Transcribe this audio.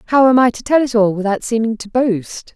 How am I to tell it all without seeming to boast?